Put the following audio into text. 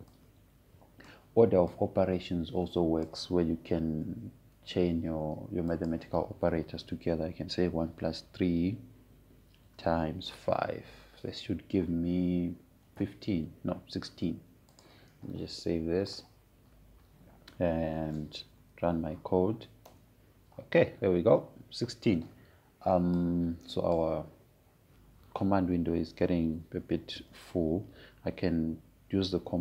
Order of operations also works, where you can chain your mathematical operators together. I can say 1 plus 3 times 5. This should give me 16. Let me just save this and run my code. Okay, there we go, 16. So our command window is getting a bit full. I can use the command